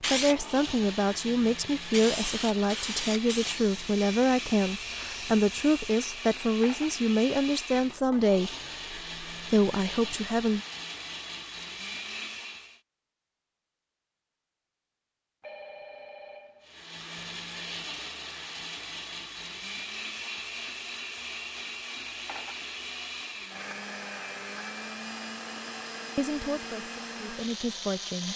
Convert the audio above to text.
But there's something about you makes me feel as if I'd like to tell you the truth whenever I can, and the truth is that for reasons you may understand some day, though I hope to heaven Racing towards West and it is working.